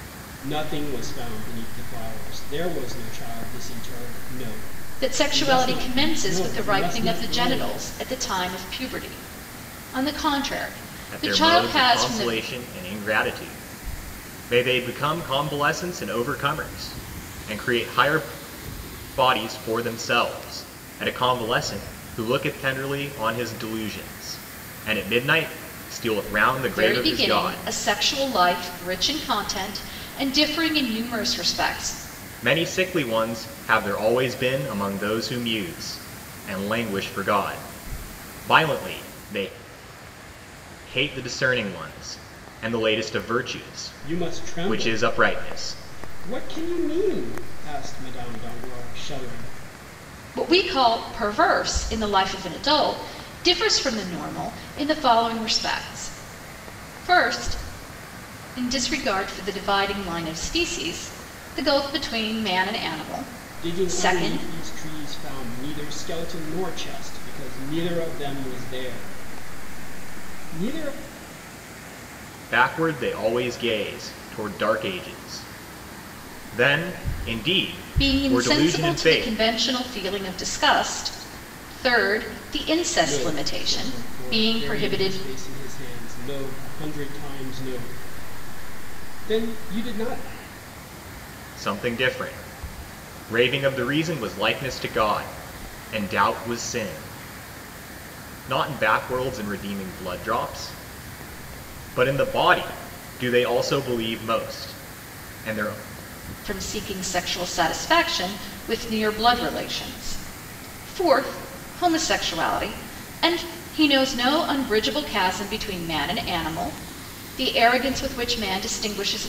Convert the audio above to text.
Nothing was found beneath the flowers. There was no child disinterred, no. That sexuality commences with the ripening of the genitals at the time of puberty. On the contrary, the child has consolation and ingratitude. May they become convalescents and overcomers, and create higher bodies for themselves, and a convalescent who looketh tenderly on his delusions, and at midnight stealeth round the grave of his God. A sexual life rich in content and differing in numerous respects. Many sickly ones have there always been among those who muse and languish for God. Violently they hate the discerning ones and the latest of virtues, you must tremble, which is uprightness. What can you mean? Asked Madame Danglars, shuddering. What we call perverse in the life of an adult differs from the normal in the following respects. First, in disregard for the dividing line of species, the gulf between man and animal. Digging underneath these trees found neither skeleton nor chest, because neither of them was there. Backward they always gaze, toward dark ages. Then, indeed, being insensible to the conventional feeling of disgust. Third, the incest limitation, being prohibited. No, 100 times no. Then you did not. Something different. Raving of the reason was likeness to God, and doubt was sin. Not in backworlds and redeeming blood drops, but in the body do they also believe most, and their own. From seeking sexual satisfaction with near blood relations. Fourth, homosexuality, and he knows no unbridgeable chasm between man and animal, the arrogance with which man distinguishes